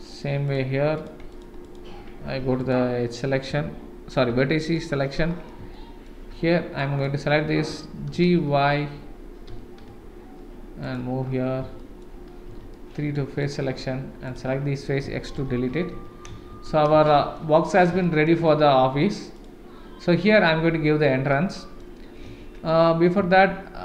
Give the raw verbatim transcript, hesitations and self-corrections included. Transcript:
Same way here, I go to the edge selection, sorry vertices selection. Here I am going to select this G Y and move here three to face selection and select this face X to delete it. So our uh, box has been ready for the office. So here I am going to give the entrance. Uh, before that,